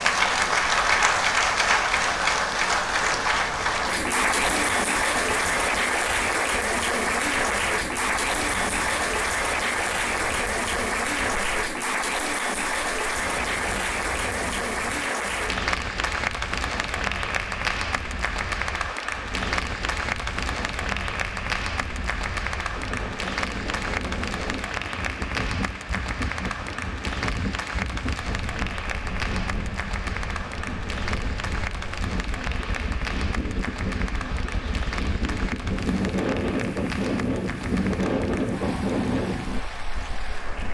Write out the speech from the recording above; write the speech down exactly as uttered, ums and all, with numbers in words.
(no speech)